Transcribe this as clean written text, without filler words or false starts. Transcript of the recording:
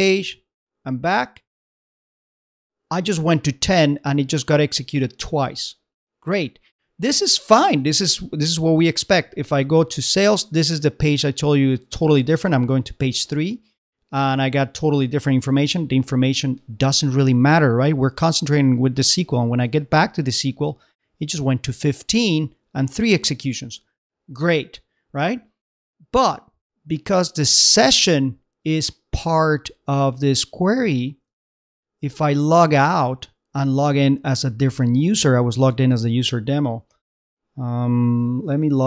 page. I'm back. I just went to 10 and it just got executed twice. Great. This is fine. This is what we expect. If I go to sales, this is the page I told you is totally different. I'm going to page 3 and I got totally different information. The information doesn't really matter, right? We're concentrating with the SQL. And when I get back to the SQL, it just went to 15 and 3 executions. Great, right? But because the session is part of this query, if I log out and log in as a different user, I was logged in as a user demo. Let me log